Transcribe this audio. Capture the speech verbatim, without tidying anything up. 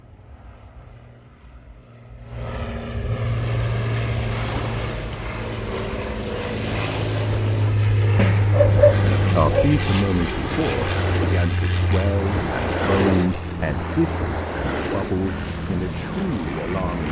Our theatre moment before began to swell and foam and hiss and bubble in a truly alarming